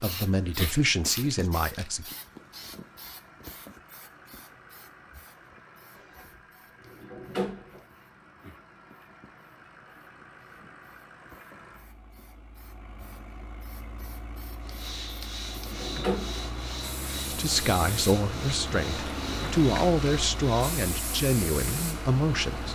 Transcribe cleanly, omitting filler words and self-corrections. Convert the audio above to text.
of the many deficiencies in my execution. Disguise or restraint to all their strong and genuine emotions.